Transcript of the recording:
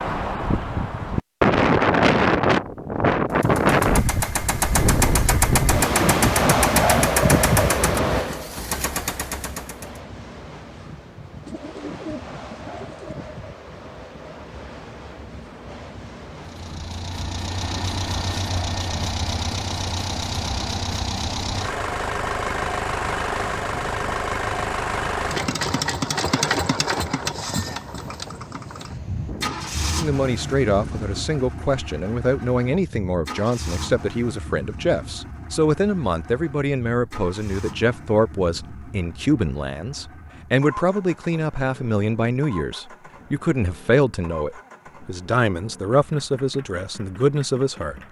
The money straight off without a single question and without knowing anything more of Johnson except that he was a friend of Jeff's. So within a month, everybody in Mariposa knew that Jeff Thorpe was in Cuban lands and would probably clean up $500,000 by New Year's. You couldn't have failed to know it. His diamonds, the roughness of his address, and the goodness of his heart